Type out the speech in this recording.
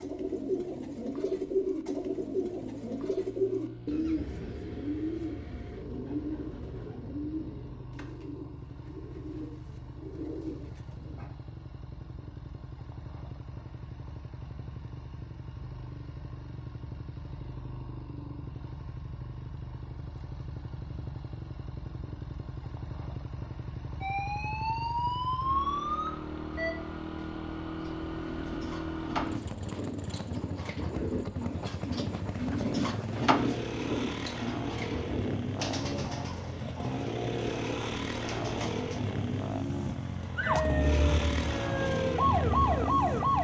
(no speech)